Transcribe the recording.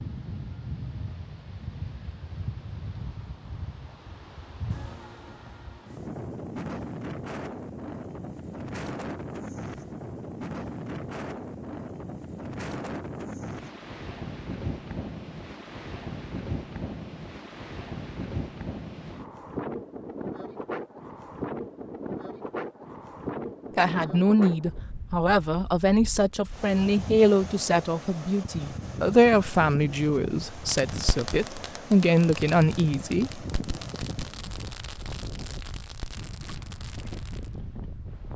I had no need, however, of any such a friendly halo to set off her beauty. "They are family jewels," said the Circuit, again looking uneasy.